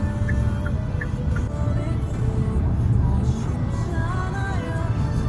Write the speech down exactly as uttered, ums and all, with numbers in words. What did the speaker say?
(no speech)